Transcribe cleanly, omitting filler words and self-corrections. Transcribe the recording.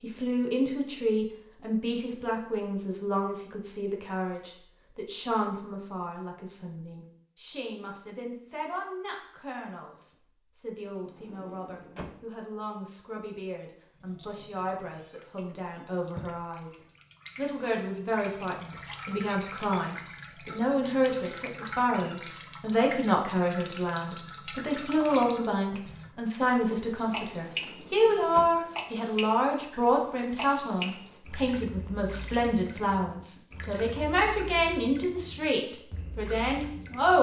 He flew into a tree and beat his black wings as long as he could see the carriage that shone from afar like a sunbeam. "She must have been fed on nut kernels," said the old female robber, who had a long scrubby beard and bushy eyebrows that hung down over her eyes. Little Gerda was very frightened and began to cry, but no one heard her except the sparrows, and they could not carry her to land, but they flew along the bank and sang as if to comfort her. "Here we are." He had a large, broad-brimmed hat on, painted with the most splendid flowers. Toby came out again into the street, for then, oh,